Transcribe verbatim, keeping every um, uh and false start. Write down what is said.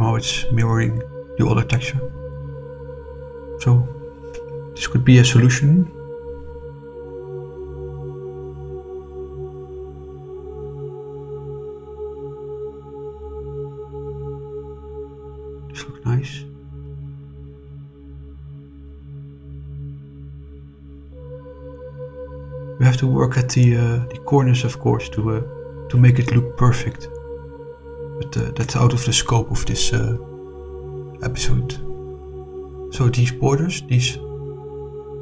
how it's mirroring the other texture. So this could be a solution. This looks nice. We have to work at the uh, the corners, of course, to uh, to make it look perfect. But uh, that's out of the scope of this uh, episode. So these borders, these